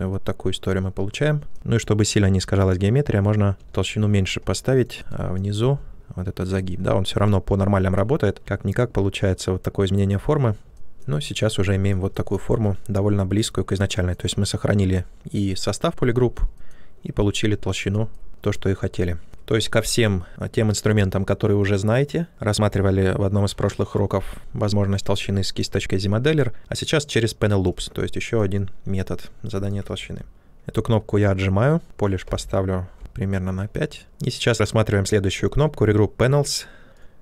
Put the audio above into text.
Вот такую историю мы получаем. Ну и чтобы сильно не искажалась геометрия, можно толщину меньше поставить внизу. Вот этот загиб, да, он все равно по нормальным работает. Как-никак получается вот такое изменение формы. Но сейчас уже имеем вот такую форму, довольно близкую к изначальной. То есть мы сохранили и состав полигрупп, и получили толщину, то, что и хотели. То есть ко всем тем инструментам, которые уже знаете, рассматривали в одном из прошлых уроков возможность толщины с кисточкой ZModeler, а сейчас через Panel Loops, то есть еще один метод задания толщины. Эту кнопку я отжимаю, полиш поставлю примерно на 5. И сейчас рассматриваем следующую кнопку Regroup Panels.